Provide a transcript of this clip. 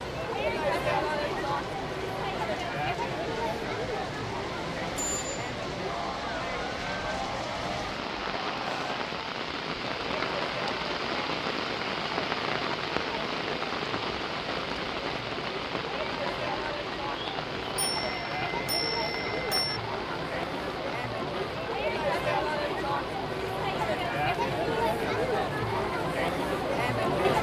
(no speech)